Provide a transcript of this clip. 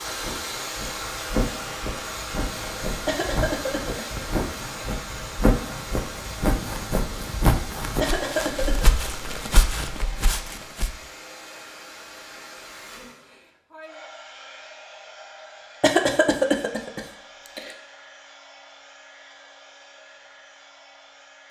(no speech)